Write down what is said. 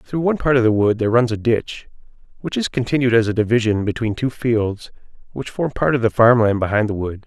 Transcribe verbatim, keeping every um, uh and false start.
Through one part of the wood there runs a ditch, which is continued as a division between two fields, which form part of the farmland behind the wood.